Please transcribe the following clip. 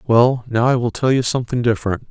Well, now I will tell you something different.